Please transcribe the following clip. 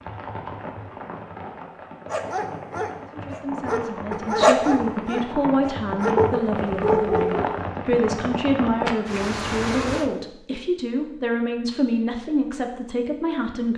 The beautiful white hands of the lovely little boy. Greatest country admirer of yours through the world. If you do, there remains for me nothing except to take up my hat and go.